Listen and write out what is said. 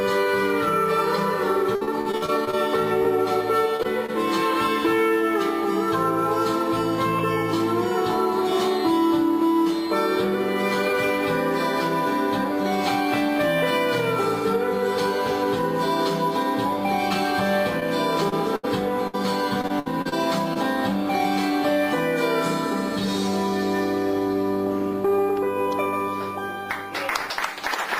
(no speech)